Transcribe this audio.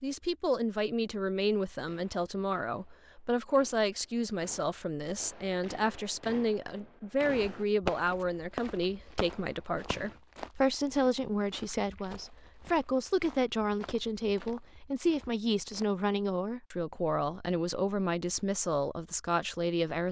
These people invite me to remain with them until tomorrow, but of course I excuse myself from this, and after spending a very agreeable hour in their company, take my departure. First intelligent word she said was, "Freckles, look at that jar on the kitchen table, and see if my yeast is no running o'er." Real quarrel, and it was over my dismissal of the Scotch lady of Arizona.